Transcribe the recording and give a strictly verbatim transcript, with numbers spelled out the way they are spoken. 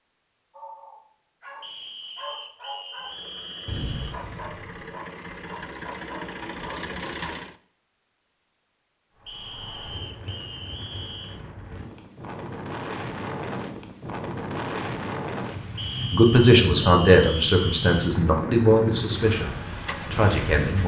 Good position was found dead under circumstances not devoid of suspicion. Tragic ending.